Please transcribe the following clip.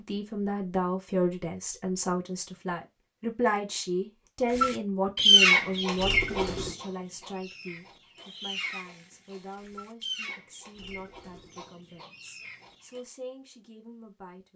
thee from that thou fearedest and soughtest to fly. Replied she, Tell me in what limb or in what place shall I strike thee with my fangs, for thou knowest we exceed not that recompense. So saying, she gave him a bite